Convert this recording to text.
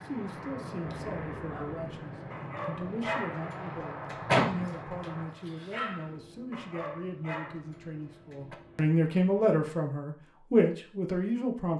You still seem sorry for the Russians, and to wish you were happy about being a party that she would let know as soon as she got readmitted to the training school. There came a letter from her, which, with her usual promptness,